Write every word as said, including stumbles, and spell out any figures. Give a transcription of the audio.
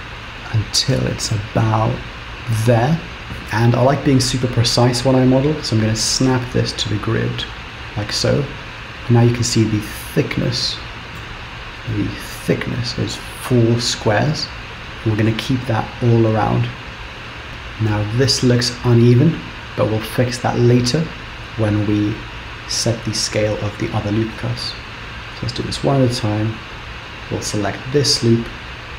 until it's about there. And I like being super precise when I model, so I'm going to snap this to the grid like so. And now you can see the thickness. The thickness is four squares. We're going to keep that all around. Now this looks uneven, but we'll fix that later when we set the scale of the other loop cuts. So let's do this one at a time. We'll select this loop